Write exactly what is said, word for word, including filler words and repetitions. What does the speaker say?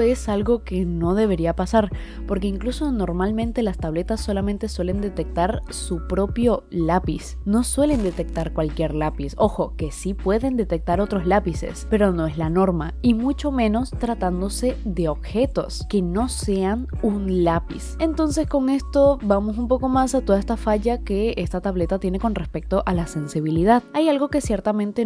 es algo que no debería pasar, porque incluso normalmente las tabletas solamente suelen detectar su propio lápiz, no suelen detectar cualquier lápiz. Ojo, que sí pueden detectar otros lápices, pero no es la norma, y mucho menos tratándose de objetos que no sean un lápiz. Entonces con esto vamos un poco más a toda esta falla que esta tableta tiene con respecto a la sensibilidad. Hay algo que ciertamente